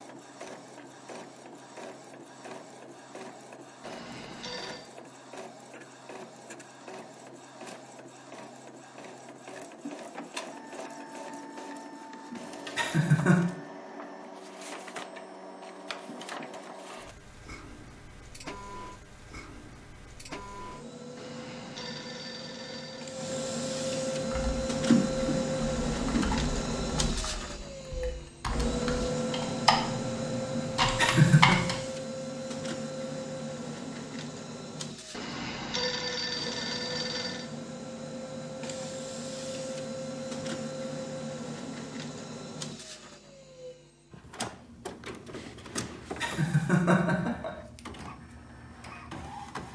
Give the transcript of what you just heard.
(no speech)